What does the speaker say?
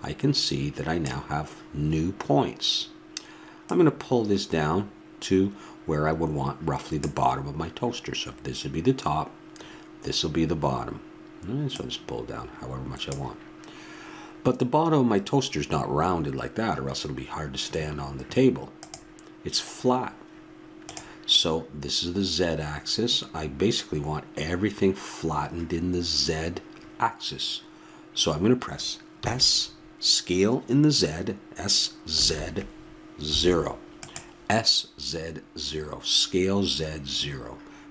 I can see that I now have new points. I'm going to pull this down to where I would want roughly the bottom of my toaster. So if this would be the top, this will be the bottom. And so I'll just pull down however much I want. But the bottom of my toaster is not rounded like that, or else it'll be hard to stand on the table. It's flat. So this is the Z-axis. I basically want everything flattened in the Z-axis. So I'm going to press S, scale in the Z, SZ0. SZ0, scale Z0.